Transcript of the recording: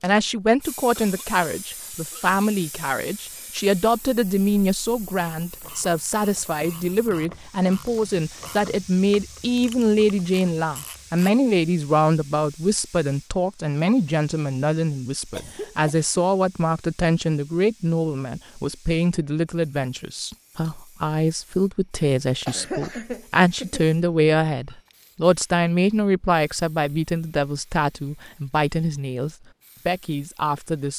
And as she went to court in the carriage, the family carriage, she adopted a demeanor so grand, self-satisfied, deliberate, and imposing that it made even Lady Jane laugh. And many ladies round about whispered and talked, and many gentlemen nodded and whispered, as they saw what marked attention the great nobleman was paying to the little adventuress. Her eyes filled with tears as she spoke, and she turned away her head. Lord Steyne made no reply except by beating the devil's tattoo and biting his nails. Becky's, after this,